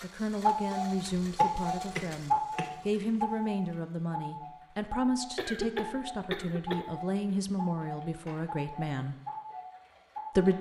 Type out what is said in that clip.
The colonel again resumed the part of a friend, gave him the remainder of the money, and promised to take the first opportunity of laying his memorial before a great man. The